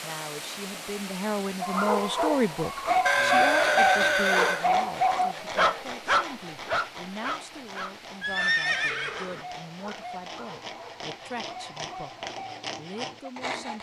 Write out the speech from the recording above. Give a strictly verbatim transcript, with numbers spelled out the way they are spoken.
Now, if she had been the heroine of a moral storybook, she ought at this period of her life to have quite simply renounced the world and gone about being good and a mortified God. The traction of pop. Little more sense.